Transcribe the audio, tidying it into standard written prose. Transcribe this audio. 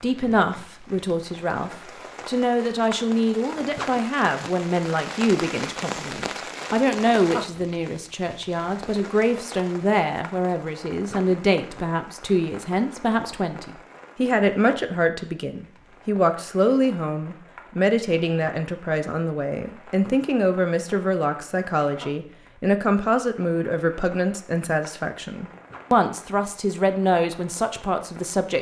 "Deep enough," retorted Ralph, "to know that I shall need all the depth I have when men like you begin to compliment. I don't know which is the nearest churchyard, but a gravestone there, wherever it is, and a date perhaps 2 years hence, perhaps 20. He had it much at heart to begin. He walked slowly home, meditating that enterprise on the way, and thinking over Mr. Verloc's psychology in a composite mood of repugnance and satisfaction. Once thrust his red nose when such parts of the subject